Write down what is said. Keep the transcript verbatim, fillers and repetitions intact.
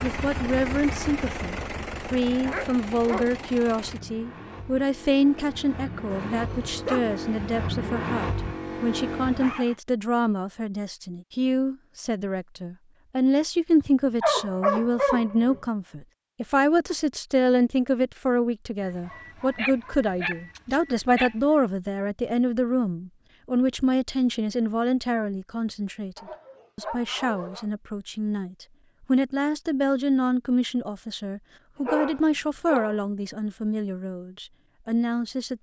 With what reverent sympathy, free from vulgar curiosity, would I fain catch an echo of that which stirs in the depths of her heart when she contemplates the drama of her destiny! "Hugh," said the Rector, "unless you can think of it so, you will find no comfort. If I were to sit still and think of it for a week together, what good could I do? Doubtless by that door over there at the end of the room, on which my attention is involuntarily concentrated, by showers and approaching night, when at last the Belgian non-commissioned officer who guided my chauffeur along these unfamiliar roads announces that